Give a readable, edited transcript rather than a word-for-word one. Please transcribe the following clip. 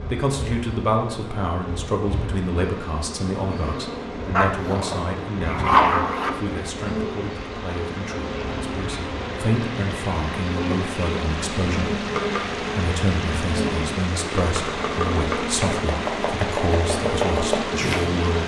They constituted the balance of power in the struggles between the labour castes and the oligarchs, and now to one side and now to the other, through their strength according to the play of intrigue and conspiracy. Faint and far came the low thud of an explosion, and they turned their faces against Ben's breast and wept softly for the cause that was lost to the world.